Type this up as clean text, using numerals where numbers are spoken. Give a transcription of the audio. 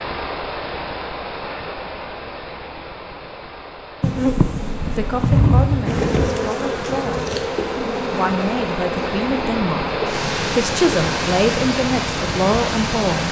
The Coffin Parliament is covered floor, one made by the Queen of Denmark. His chisel laid in the midst of laurel and palm.